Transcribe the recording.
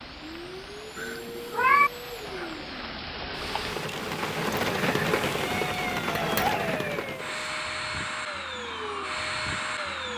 (no speech)